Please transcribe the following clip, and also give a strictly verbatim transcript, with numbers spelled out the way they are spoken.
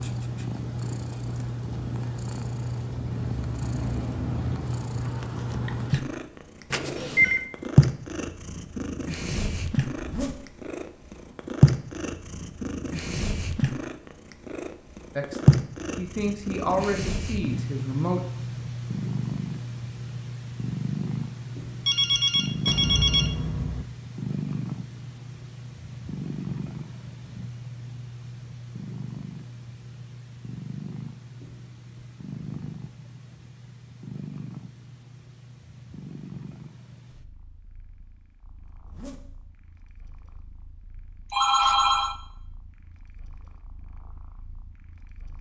He thinks he already sees his remote.